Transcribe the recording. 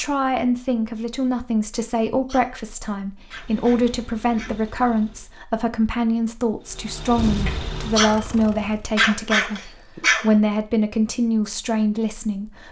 Try and think of little nothings to say all breakfast time in order to prevent the recurrence of her companion's thoughts too strongly to the last meal they had taken together, when there had been a continual strained listening